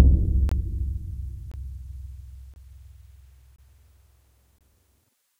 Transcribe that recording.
(no speech)